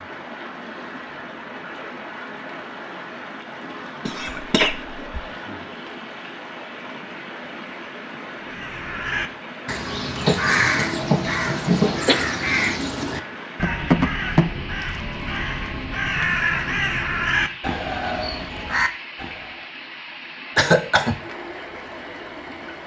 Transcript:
(no speech)